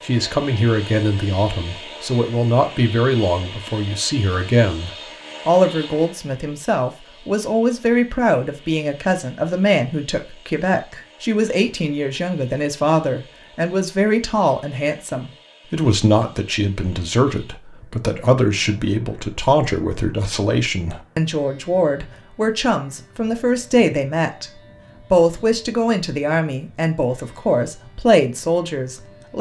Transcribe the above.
She is coming here again in the autumn, so it will not be very long before you see her again." Oliver Goldsmith himself was always very proud of being a cousin of the man who took Quebec. She was 18 years younger than his father, and was very tall and handsome. It was not that she had been deserted, but that others should be able to taunt her with her desolation. And George Ward were chums from the first day they met. Both wished to go into the army, and both, of course, played soldiers.